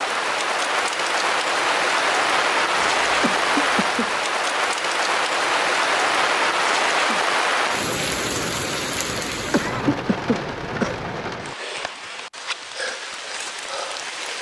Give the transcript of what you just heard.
(no speech)